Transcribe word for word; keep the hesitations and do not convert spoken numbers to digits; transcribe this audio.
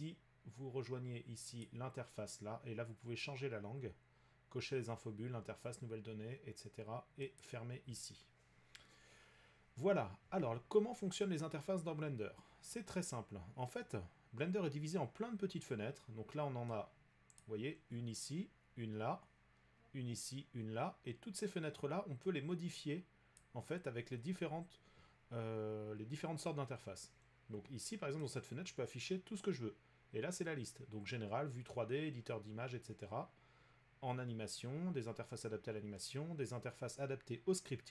Si vous rejoignez ici l'interface là, et là vous pouvez changer la langue, cocher les infobulles, l'interface, nouvelles données, et cetera. et fermer ici. Voilà, alors comment fonctionnent les interfaces dans Blender? C'est très simple. En fait, Blender est divisé en plein de petites fenêtres. Donc là on en a, vous voyez, une ici, une là, une ici, une là, et toutes ces fenêtres là, on peut les modifier en fait avec les différentes, euh, les différentes sortes d'interfaces. Donc ici par exemple dans cette fenêtre je peux afficher tout ce que je veux. Et là, c'est la liste. Donc, général, vue trois D, éditeur d'images, et cetera. En animation, des interfaces adaptées à l'animation, des interfaces adaptées au scripting.